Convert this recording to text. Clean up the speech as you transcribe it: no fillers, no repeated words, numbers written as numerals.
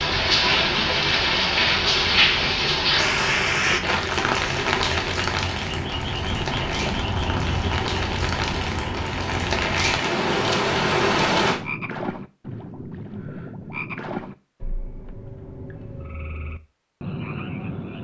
(no speech)